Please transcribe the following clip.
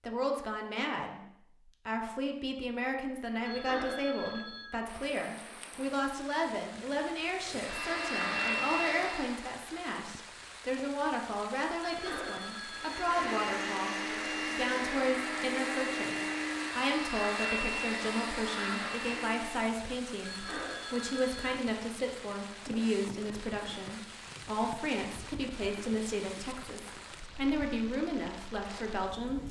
The world's gone mad. Our fleet beat the Americans the night we got disabled. That's clear. We lost 11 airships, search them, and all their airplanes got smashed. There's a waterfall, rather like this one, a broad waterfall, down towards Inner Fortress. I am told that the picture of General Pershing is a life-size painting, which he was kind enough to sit for to be used in its production. All France could be placed in the state of Texas, and there would be room enough left for Belgium,